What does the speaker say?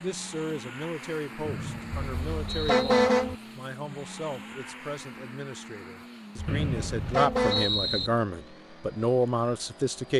This, sir, is a military post under military law. My humble self, its present administrator. His greenness had dropped from him like a garment, but no amount of sophistication